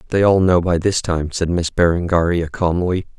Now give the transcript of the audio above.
"They all know by this time," said Miss Berengaria calmly.